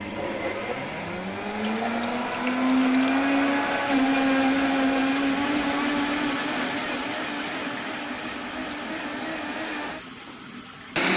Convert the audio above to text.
(no speech)